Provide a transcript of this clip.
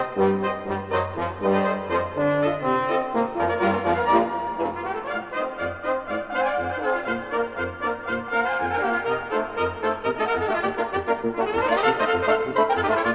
(no speech)